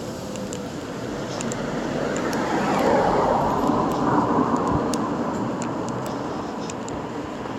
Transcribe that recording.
(no speech)